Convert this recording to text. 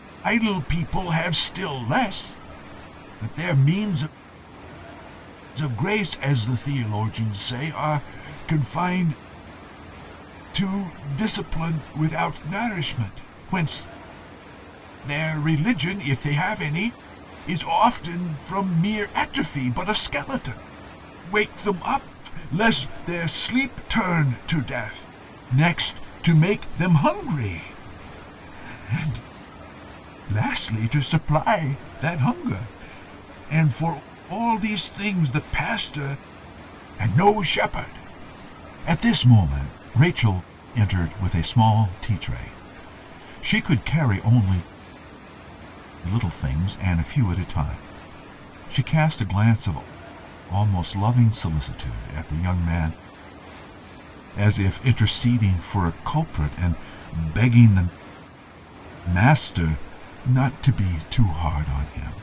idle people have still less, that their means of grace, as the theologians say, are confined to discipline without nourishment, whence their religion, if they have any, is often from mere atrophy but a skeleton. Wake them up, lest their sleep turn to death. Next, to make them hungry. And lastly, to supply that hunger. And for all these things the pastor and no shepherd. At this moment Rachel entered with a small tea tray. She could carry only little things, and a few at a time. She cast a glance of almost loving solicitude at the young man, as if interceding for a culprit and begging the master not to be too hard on him.